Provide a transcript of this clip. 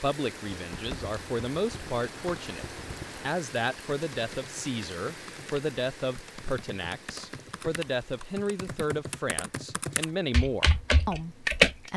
Public revenges are for the most part fortunate, as that for the death of Caesar, for the death of Pertinax, for the death of Henry III of France, and many more.